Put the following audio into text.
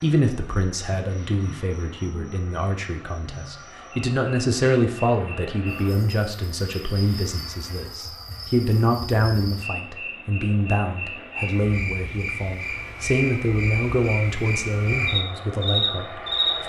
Even if the prince had unduly favored Hubert in the archery contest, it did not necessarily follow that he would be unjust in such a plain business as this. He had been knocked down in the fight, and being bound, had lain where he had fallen, saying that they would now go on towards their own homes with a light heart.